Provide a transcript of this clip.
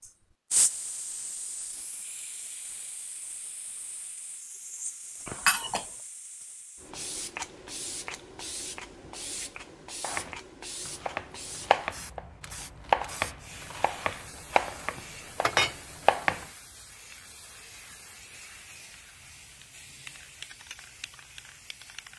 (no speech)